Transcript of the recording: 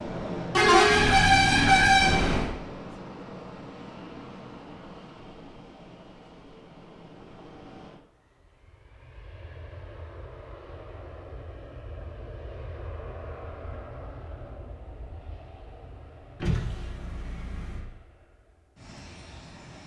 (no speech)